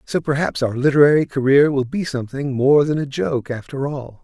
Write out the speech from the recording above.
So perhaps our literary career will be something more than a joke after all.